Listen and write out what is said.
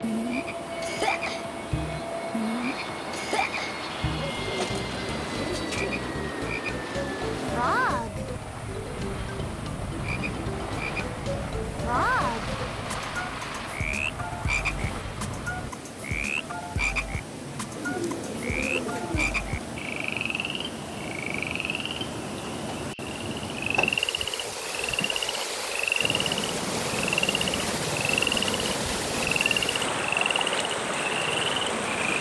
(no speech)